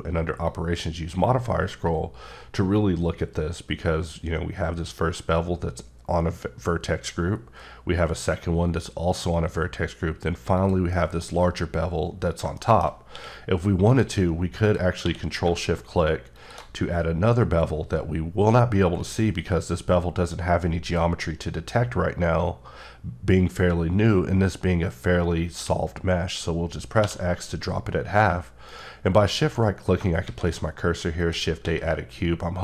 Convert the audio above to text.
and under operations use modifier scroll to really look at this, because we have this first bevel that's on a vertex group, we have a second one that's also on a vertex group, then finally we have this larger bevel that's on top. If we wanted to, we could actually Control-Shift-Click to add another bevel that we will not be able to see because this bevel doesn't have any geometry to detect right now, being fairly new and this being a fairly solved mesh. So we'll just press X to drop it at half, and by shift right clicking I can place my cursor here, Shift A, add a cube. I'm